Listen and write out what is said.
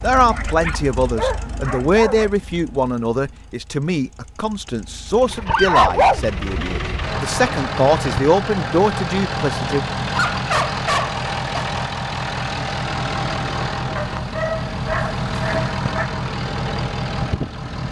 There are plenty of others, and the way they refute one another is to me a constant source of delight, said the idiot. The second thought is the open door to duplicity.